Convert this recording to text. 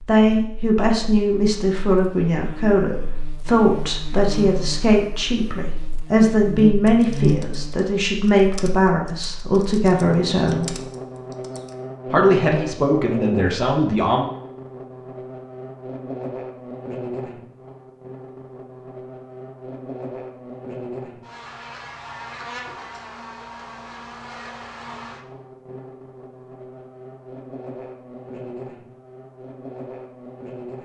They, who best knew Mr. Furugunyakoro, thought that he had escaped cheaply, as there had been many fears that he should make the barracks altogether his own. Hardly had he spoken than there sounded the